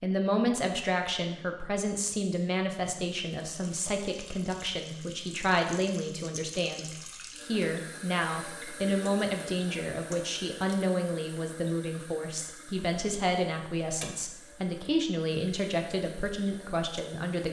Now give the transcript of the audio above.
In the moment's abstraction, her presence seemed a manifestation of some psychic conduction which he tried lamely to understand. Here, now, in a moment of danger of which she unknowingly was the moving force, he bent his head in acquiescence, and occasionally interjected a pertinent question under the